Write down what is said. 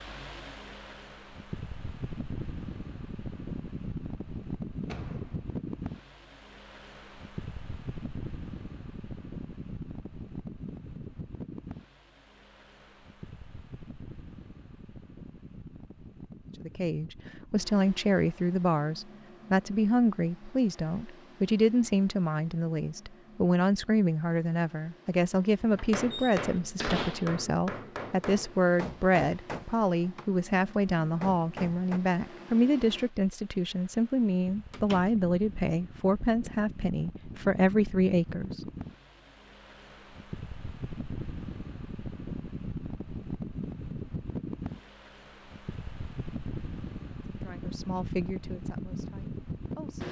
The cage was telling Cherry through the bars not to be hungry, please don't, which he didn't seem to mind in the least, but went on screaming harder than ever. "I guess I'll give him a piece of bread," said Mrs. Pepper to herself. At this word, bread, Polly, who was halfway down the hall, came running back. "For me, the district institution simply mean the liability to pay 4 halfpenny for every 3 acres. Drawing her small figure to its utmost height. "Oh, sir."